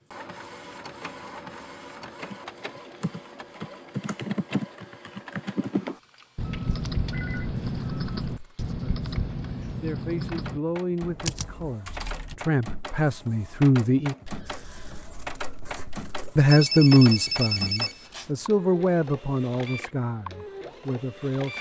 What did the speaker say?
Their faces glowing with its color, tramp past me through the eve. That has the moon spun, a silver web upon all the sky, where the frail